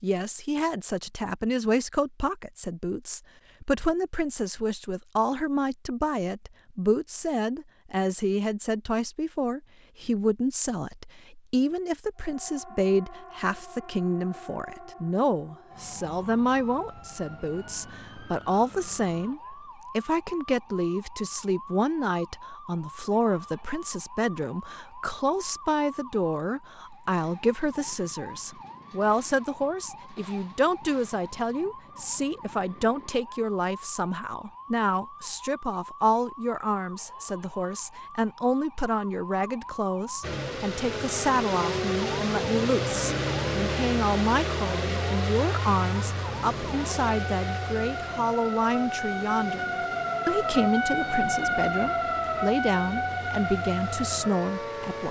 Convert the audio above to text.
Yes, he had such a tap in his waistcoat pocket, said Boots; but when the princess wished with all her might to buy it, Boots said, as he had said twice before, he wouldn't sell it, even if the princess bade half the kingdom for it. "No, sell them I won't," said Boots; "but all the same, if I can get leave to sleep one night on the floor of the princess' bedroom, close by the door, I'll give her the scissors." "Well," said the horse, "if you don't do as I tell you, see if I don't take your life somehow." "Now strip off all your arms," said the horse, "and only put on your ragged clothes, and take the saddle off me and let me loose, and hang all my clothing and your arms up inside that great hollow lime tree yonder." So he came into the prince's bedroom, lay down, and began to snore at once.